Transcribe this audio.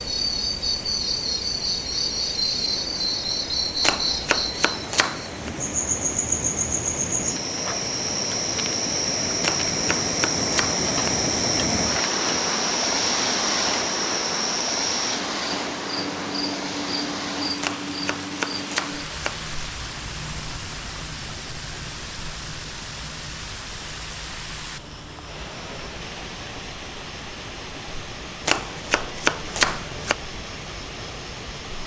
(no speech)